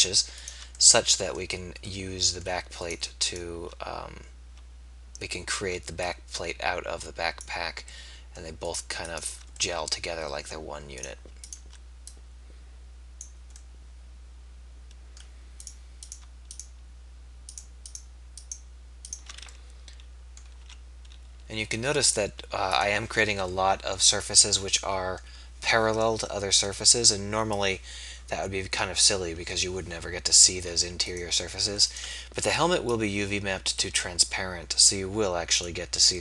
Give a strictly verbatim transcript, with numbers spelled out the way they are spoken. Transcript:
such that we can use the backplate to um, we can create the backplate out of the backpack, and they both kind of gel together like they're one unit. And you can notice that uh, I am creating a lot of surfaces which are parallel to other surfaces, and normally that would be kind of silly because you would never get to see those interior surfaces. But the helmet will be U V mapped to transparent, so you will actually get to see